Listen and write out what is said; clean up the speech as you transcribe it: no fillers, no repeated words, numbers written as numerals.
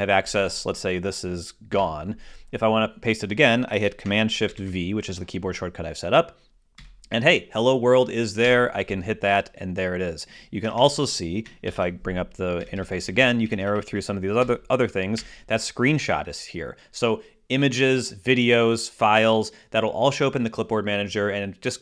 have access, let's say this is gone. If I want to paste it again, I hit Command-Shift-V, which is the keyboard shortcut I've set up. And hey, hello world is there. I can hit that and there it is. You can also see, if I bring up the interface again, you can arrow through some of these other things. That screenshot is here. So images, videos, files, that'll all show up in the Clipboard Manager, and just